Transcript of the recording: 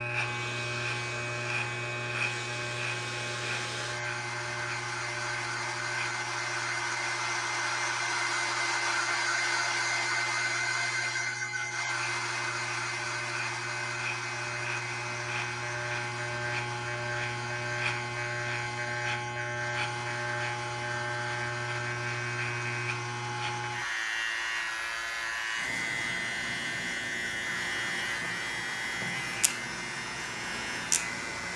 (no speech)